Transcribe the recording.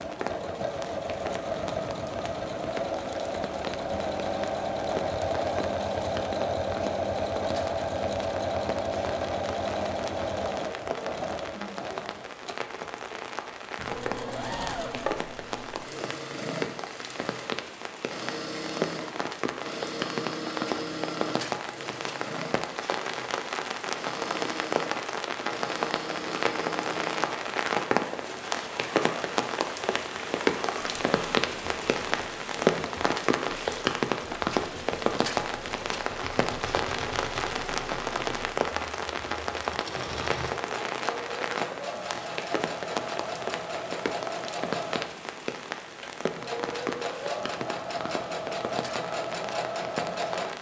(no speech)